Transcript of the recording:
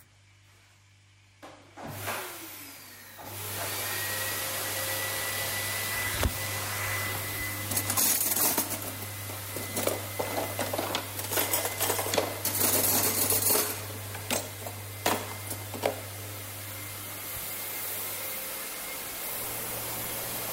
(no speech)